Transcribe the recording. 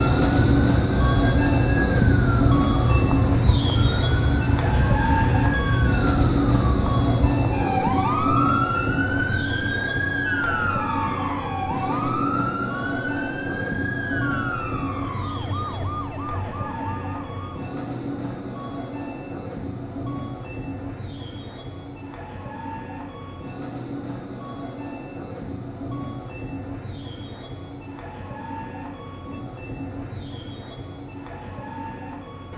(no speech)